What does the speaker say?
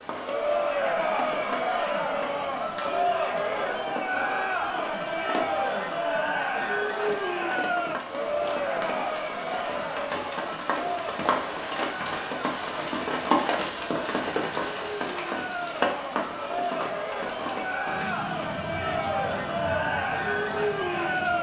(no speech)